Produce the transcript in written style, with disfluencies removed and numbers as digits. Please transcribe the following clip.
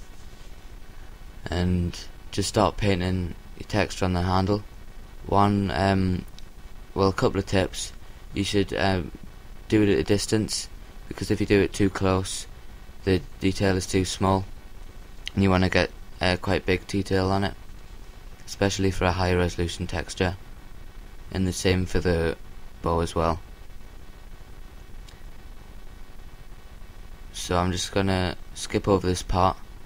and just start painting your texture on the handle. A couple of tips. You should do it at a distance, because if you do it too close the detail is too small, and you want to get quite big detail on it, especially for a high resolution texture, and the same for the bow as well. So I'm just gonna skip over this part